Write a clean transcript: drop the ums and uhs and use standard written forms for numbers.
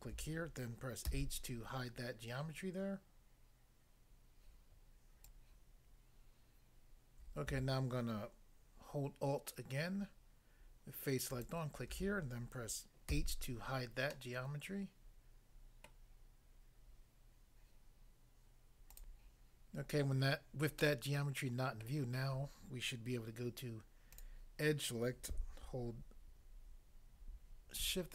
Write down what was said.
Click here, then press H to hide that geometry there. Okay, now I'm gonna hold Alt again, with face select on, click here, and then press H to hide that geometry. Okay, with that geometry not in view, now we should be able to go to Edge Select, hold Shift